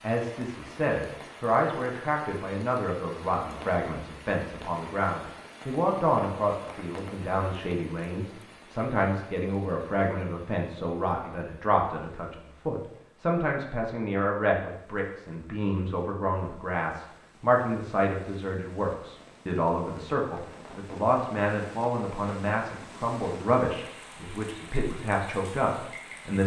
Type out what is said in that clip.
As this is said, her eyes were attracted by another of those rotten fragments of fence upon the ground. They walked on across the fields and down the shady lanes, sometimes getting over a fragment of a fence so rotten that it dropped at a touch of the foot, sometimes passing near a wreck of bricks and beams overgrown with grass, marking the site of deserted works. Did all over the circle, that the lost man had fallen upon a mass of crumbled rubbish with which the pit was half choked up, and that